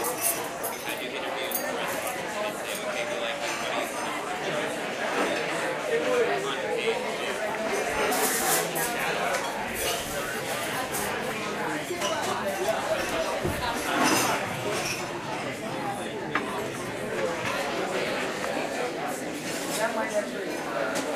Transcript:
(no speech)